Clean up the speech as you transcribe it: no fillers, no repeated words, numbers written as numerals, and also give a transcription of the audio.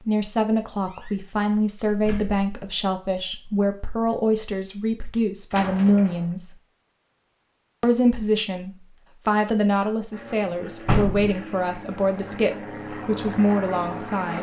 Near 7 o'clock, we finally surveyed the bank of shellfish, where pearl oysters reproduce by the millions. Oars in position, 5 of the Nautilus's sailors were waiting for us aboard the skiff, which was moored alongside.